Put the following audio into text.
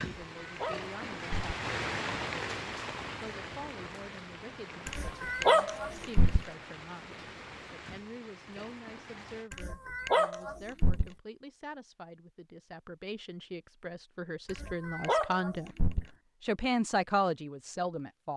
Even Lady Juliana went back to for the folly more than the wickedness such a thing seemed to strike her mind. But Henry was no nice observer, and was therefore completely satisfied with the disapprobation she expressed for her sister-in-law's conduct. Chopin's psychology was seldom at fault.